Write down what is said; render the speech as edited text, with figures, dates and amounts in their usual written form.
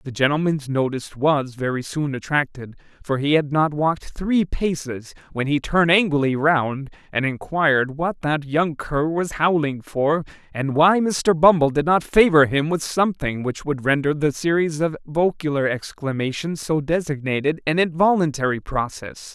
The gentleman's notice was very soon attracted, for he had not walked 3 paces when he turned angrily round and inquired what that young cur was howling for, and why Mr. Bumble did not favor him with something which would render the series of vocular exclamations so designated an involuntary process.